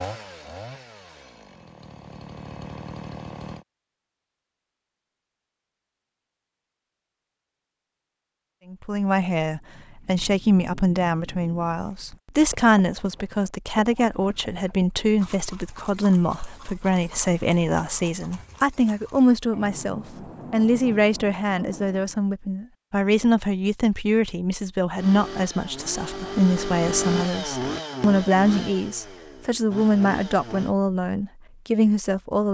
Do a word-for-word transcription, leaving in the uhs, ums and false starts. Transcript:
pulling my hair and shaking me up and down between whiles. This kindness was because the Caddagat orchard had been too infested with codlin moth for Granny to save any last season. I think I could almost do it myself, and Lizzie raised her hand as though there was some whip in it. By reason of her youth and purity, Missus Bell had not as much to suffer in this way as some others. One of lounging ease, such as a woman might adopt when all alone, giving herself all